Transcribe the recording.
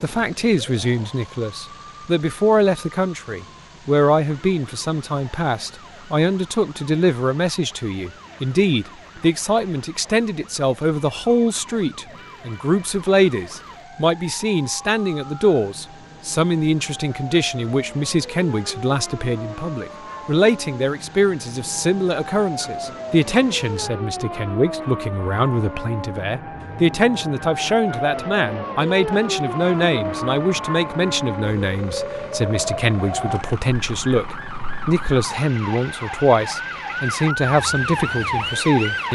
"The fact is," resumed Nicholas, "that before I left the country, where I have been for some time past, I undertook to deliver a message to you. Indeed, the excitement extended itself over the whole street, and groups of ladies might be seen standing at the doors, some in the interesting condition in which Mrs. Kenwigs had last appeared in public, relating their experiences of similar occurrences. The attention," said Mr. Kenwigs, looking around with a plaintive air, "the attention that I've shown to that man. I made mention of no names, and I wish to make mention of no names," said Mr. Kenwigs with a portentous look. Nicholas hemmed once or twice, and seemed to have some difficulty in proceeding.